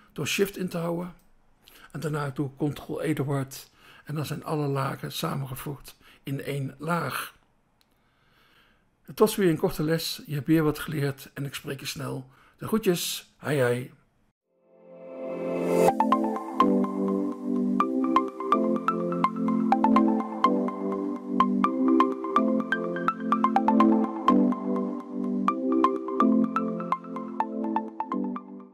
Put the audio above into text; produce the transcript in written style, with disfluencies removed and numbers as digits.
door Shift in te houden. En daarna doe ik Ctrl-Eduard. En dan zijn alle lagen samengevoegd in één laag. Het was weer een korte les. Je hebt weer wat geleerd en ik spreek je snel. De groetjes. Hai hai.